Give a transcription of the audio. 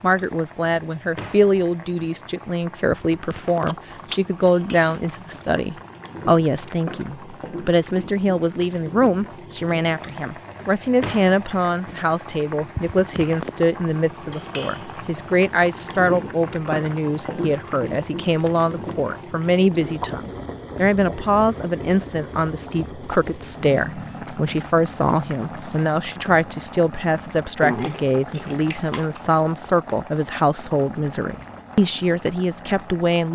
Margaret was glad when her filial duties gently and carefully performed, she could go down into the study. "Oh yes, thank you." But as Mr. Hale was leaving the room, she ran after him. Resting his hand upon the house table, Nicholas Higgins stood in the midst of the floor, his great eyes startled open by the news he had heard as he came along the court from many busy tongues. There had been a pause of an instant on the steep, crooked stair when she first saw him, but now she tried to steal past his abstracted gaze and to leave him in the solemn circle of his household misery. These years that he has kept away and